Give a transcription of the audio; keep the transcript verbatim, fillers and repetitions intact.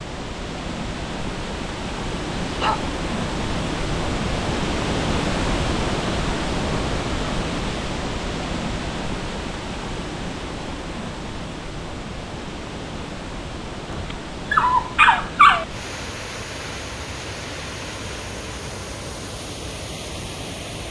(no speech)